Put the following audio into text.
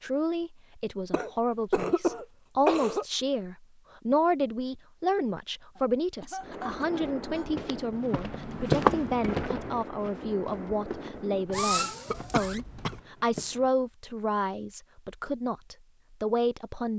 Truly, it was a horrible place, almost sheer. Nor did we learn much, for beneath us, 120 feet or more, the projecting bend cut off our view of what lay below. I strove to rise, but could not. The weight upon